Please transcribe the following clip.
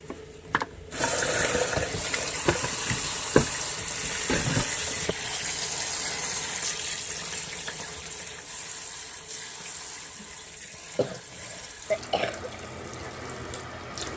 (no speech)